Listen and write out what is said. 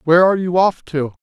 Where are you off to?